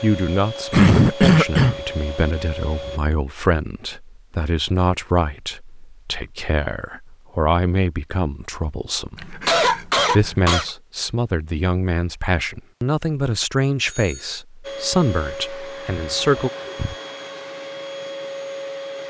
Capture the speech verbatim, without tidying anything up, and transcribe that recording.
You do not speak affectionately to me, Benedetto, my old friend. That is not right. Take care, or I may become troublesome. This menace smothered the young man's passion. Nothing but a strange face, sunburnt and encircled